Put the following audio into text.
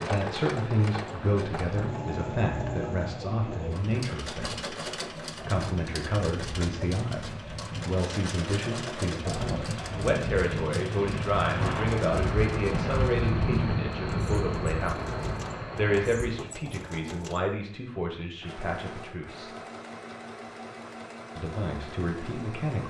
That certain things go together is a fact that rests often in the nature of things. Complementary colors please the eye. Well-seasoned dishes please the palate. Wet territory voted dry will bring about a greatly accelerated patronage of the photoplay house. There is every strategic reason why these two forces should patch up a truce. Device to repeat mechanically